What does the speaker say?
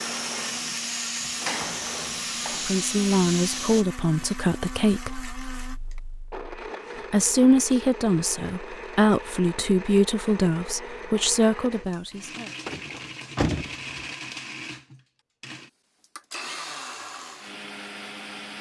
Prince Milan was called upon to cut the cake. As soon as he had done so, out flew 2 beautiful doves, which circled about his head.